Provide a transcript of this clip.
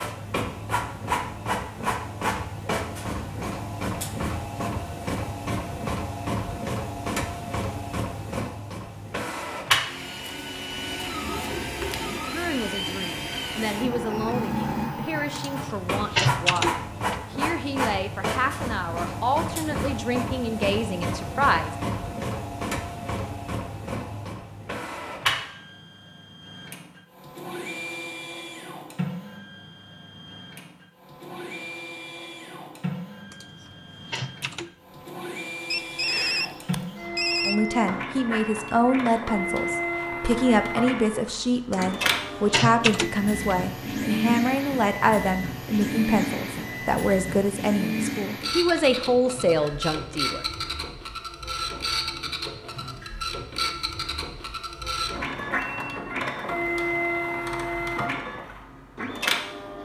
That he was alone again, perishing for want of water. Here he lay for half an hour, alternately drinking and gazing in surprise. Only 10, he made his own lead pencils, picking up any bits of sheet lead which happened to come his way, and hammering the lead out of them and making pencils that were as good as any in the school. He was a wholesale junk dealer.